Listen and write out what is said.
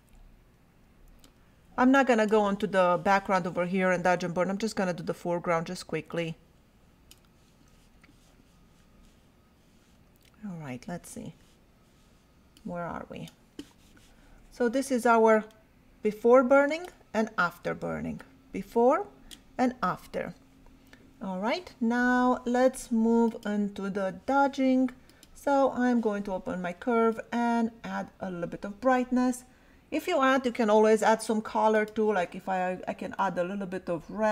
I'm not going to go into the background over here and dodge and burn. I'm just going to do the foreground just quickly. All right, let's see. Where are we? So this is our before burning and after burning. Before and after. All right, now let's move into the dodging. So I'm going to open my curve and add a little bit of brightness. If you want, you can always add some color too, like if I can add a little bit of red.